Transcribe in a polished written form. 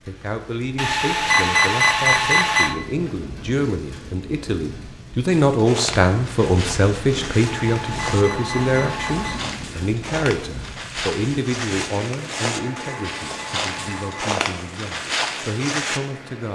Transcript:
Check out the leading statesmen of the last half-century in England, Germany and Italy. Do they not all stand for unselfish, patriotic purpose in their actions? And in character, for individual honour and integrity, to which we will pleasingly grant. For he that cometh to God